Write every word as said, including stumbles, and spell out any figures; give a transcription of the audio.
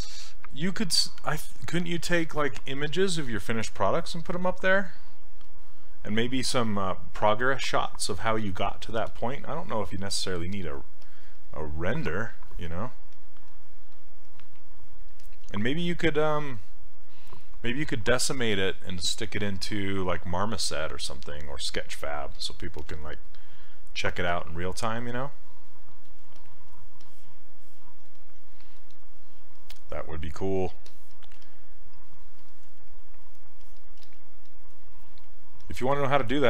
You could, I couldn't you take like images of your finished products and put them up there, and maybe some uh, progress shots of how you got to that point. I don't know if you necessarily need a a render, you know. And maybe you could um, maybe you could decimate it and stick it into like Marmoset or something, or Sketchfab, so people can like check it out in real time, you know. That would be cool. If you want to know how to do that,